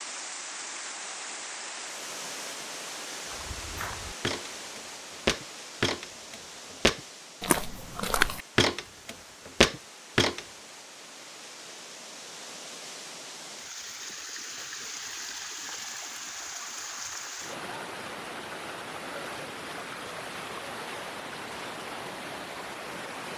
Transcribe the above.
(no speech)